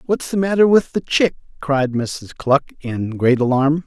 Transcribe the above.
"What's the matter with the chick?" cried Mrs. Cluck in great alarm.